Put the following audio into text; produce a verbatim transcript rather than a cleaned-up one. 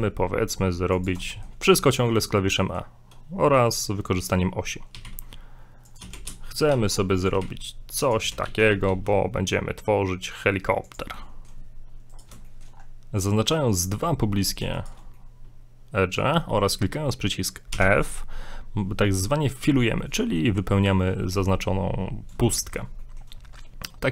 My powiedzmy zrobić wszystko ciągle z klawiszem A oraz z wykorzystaniem osi. Chcemy sobie zrobić coś takiego, bo będziemy tworzyć helikopter. Zaznaczając dwa pobliskie edge'e oraz klikając przycisk F, tak zwanie filujemy, czyli wypełniamy zaznaczoną pustkę.